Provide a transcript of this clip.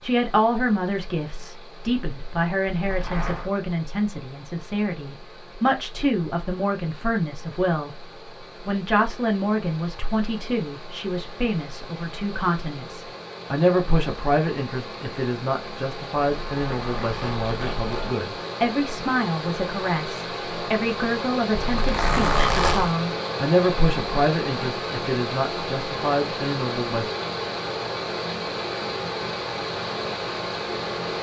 She had all her mother's gifts, deepened by her inheritance of Morgan intensity and sincerity, much, too, of the Morgan firmness of will. When Jocelyn Morgan was 22, she was famous over 2 continents. I never push a private interest if it is not justified and ennobled by some larger public good. Every smile was a caress, every gurgle of attentive speech a song. I never push a private interest if it is not justified and ennobled by